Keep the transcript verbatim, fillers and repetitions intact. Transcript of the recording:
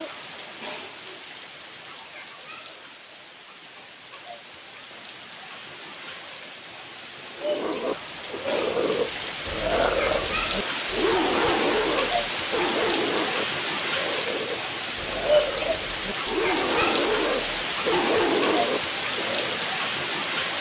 (no speech)